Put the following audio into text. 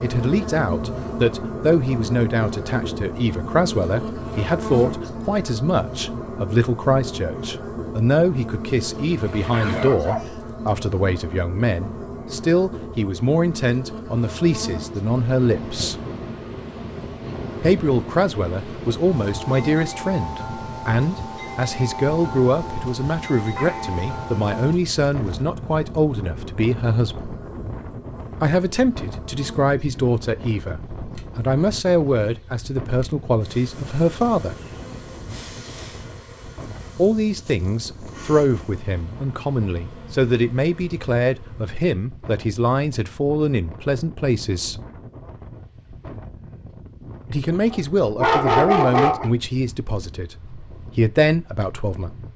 It had leaked out that, though he was no doubt attached to Eva Crasweller, he had thought quite as much of Little Christchurch. And though he could kiss Eva behind the door, after the ways of young men, still he was more intent on the fleeces than on her lips. Gabriel Crasweller was almost my dearest friend, and as his girl grew up, it was a matter of regret to me that my only son was not quite old enough to be her husband. I have attempted to describe his daughter Eva, and I must say a word as to the personal qualities of her father. All these things throve with him uncommonly, so that it may be declared of him that his lines had fallen in pleasant places. But he can make his will up to the very moment in which he is deposited. He had then about 12 months.